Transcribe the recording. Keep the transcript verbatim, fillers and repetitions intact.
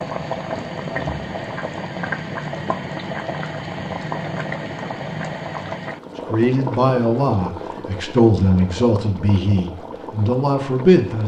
Created by Allah, extolled and exalted be He, and Allah forbid that